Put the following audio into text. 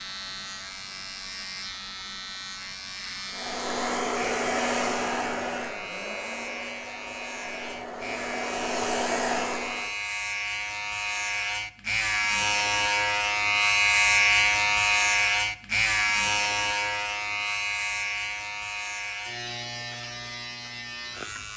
(no speech)